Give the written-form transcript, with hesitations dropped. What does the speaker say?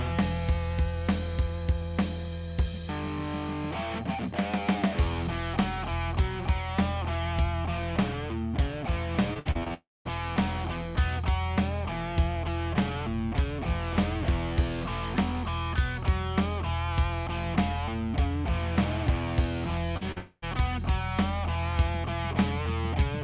(no speech)